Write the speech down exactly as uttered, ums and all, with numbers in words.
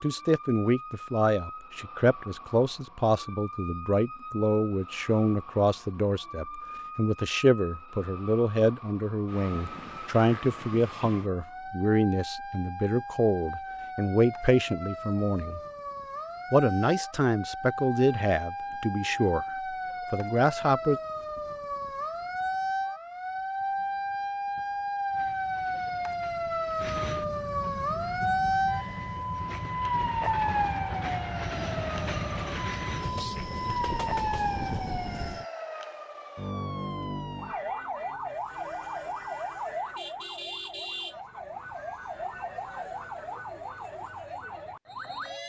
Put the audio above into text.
Too stiff and weak to fly up, she crept as close as possible to the bright glow which shone across the doorstep, and with a shiver put her little head under her wing, trying to forget hunger, weariness, and the bitter cold, and wait patiently for morning. What a nice time Speckle did have, to be sure, for the grasshoppers